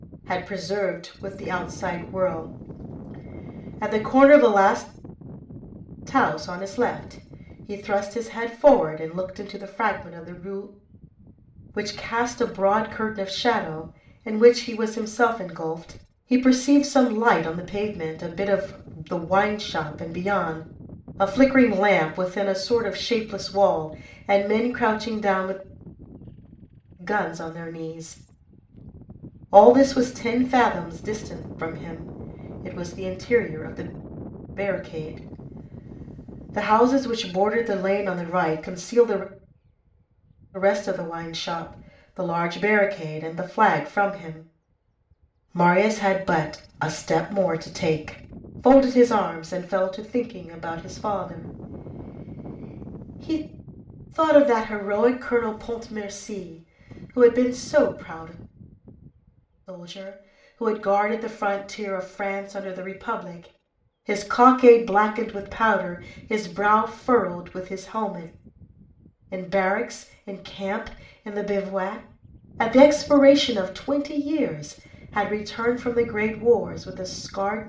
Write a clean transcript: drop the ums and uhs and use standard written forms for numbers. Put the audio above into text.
had preserved with the outside world. At the corner of the last house on his left, he thrust his head forward and looked into the fragment of the rue which cast a broad curtain of shadow in which he was himself engulfed. He perceived some light on the pavement, a bit of the wine shop, and beyond, a flickering lamp within a sort of shapeless wall, and men crouching down with guns on their knees. All this was 10 fathoms distant from him. It was the interior of the barricade. The houses which bordered the lane on the right concealed the rest of the wine shop, the large barricade, and the flag from him. Marius had but a step more to take, folded his arms, and fell to thinking about his father. He thought of that heroic Colonel Pontmercy, who had been so proud of a soldier, who had guarded the frontier of France under the Republic, his cockade blackened with powder, his brow furrowed with his helmet. In barracks, in camp, in the bivouac, at the expiration of 20 years, had returned from the great wars with a scarred